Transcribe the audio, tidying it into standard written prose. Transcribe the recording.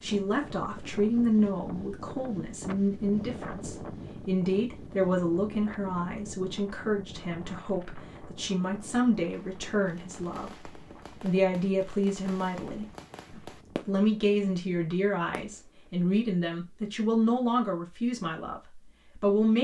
She left off treating the gnome with coldness and indifference. Indeed, there was a look in her eyes which encouraged him to hope that she might some day return his love. The idea pleased him mightily. "Let me gaze into your dear eyes, and read in them that you will no longer refuse my love, but will make